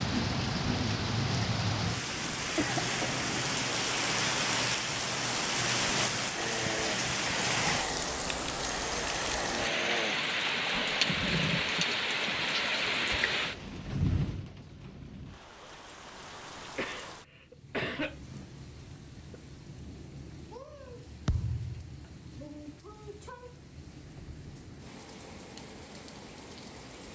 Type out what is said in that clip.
(no speech)